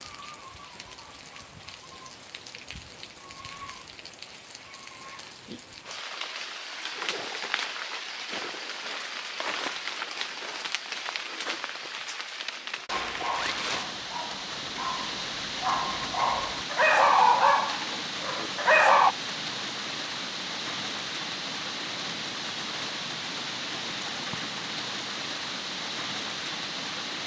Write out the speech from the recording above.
(no speech)